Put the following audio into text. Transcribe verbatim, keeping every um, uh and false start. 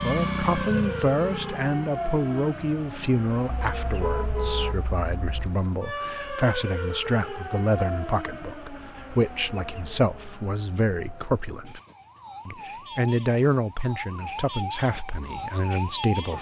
"A coffin first, and a parochial funeral afterwards," replied Mister Bumble, fastening the strap of the leathern pocket book, which, like himself, was very corpulent, and a diurnal pension of twopence halfpenny, and an unstateable